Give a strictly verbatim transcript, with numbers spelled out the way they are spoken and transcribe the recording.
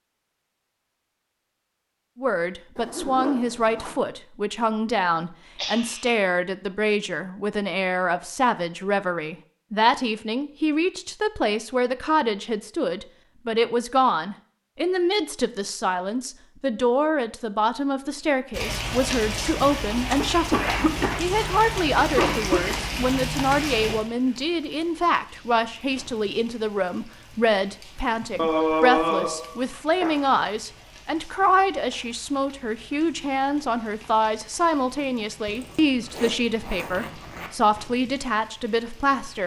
word, but swung his right foot, which hung down, and stared at the brazier with an air of savage reverie. That evening he reached the place where the cottage had stood, but it was gone. In the midst of this silence, the door at the bottom of the staircase was heard to open and shut again. He had hardly uttered the words when the Thénardier woman did in fact rush hastily into the room, red, panting, breathless, with flaming eyes, and cried as she smote her huge hands on her thighs simultaneously, seized the sheet of paper, softly detached a bit of plaster